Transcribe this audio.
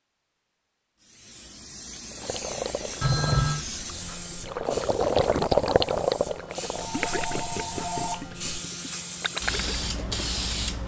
(no speech)